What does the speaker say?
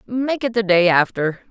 Make it the day after.